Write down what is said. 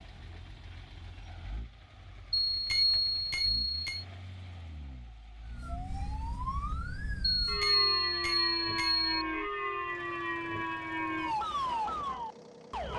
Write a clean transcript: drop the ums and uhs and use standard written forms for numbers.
(no speech)